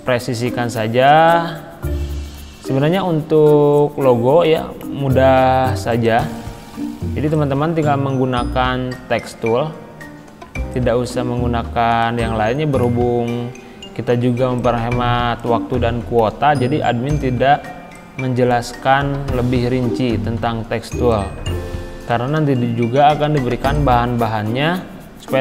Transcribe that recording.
Presisikan saja. Sebenarnya untuk logo ya mudah saja. Jadi teman-teman tinggal menggunakan text tool, tidak usah menggunakan yang lainnya. Berhubung kita juga memperhemat waktu dan kuota, jadi admin tidak menjelaskan lebih rinci tentang text tool, karena nanti juga akan diberikan bahan-bahannya